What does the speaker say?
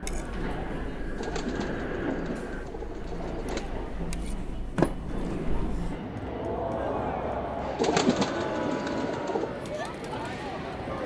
(no speech)